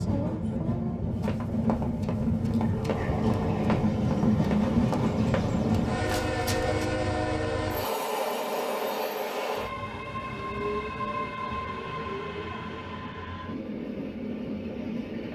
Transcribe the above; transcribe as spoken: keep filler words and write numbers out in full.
(no speech)